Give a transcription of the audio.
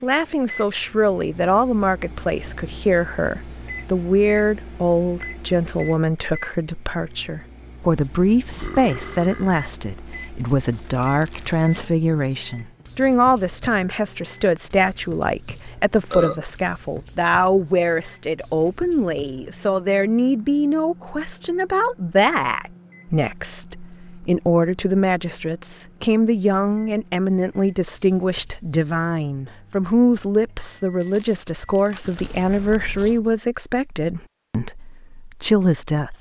laughing so shrilly that all the marketplace could hear her, the weird old gentlewoman took her departure. For the brief space that it lasted, it was a dark transfiguration. During all this time Hester stood statue-like at the foot of the scaffold. "Thou wearest it openly, so there need be no question about that." Next, in order to the magistrates, came the young and eminently distinguished divine, from whose lips the religious discourse of the anniversary was expected. Chill as death,